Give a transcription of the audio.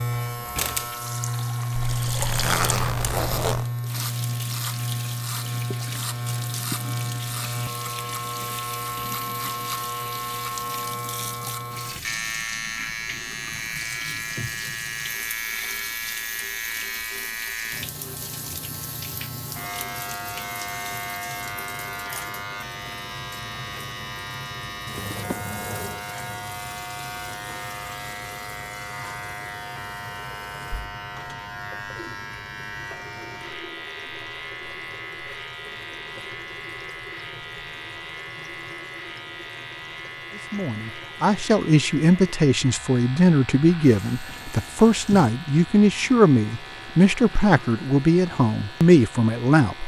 Morning, I shall issue invitations for a dinner to be given. The first night, you can assure me, Mr. Packard will be at home. Me from Atlanta.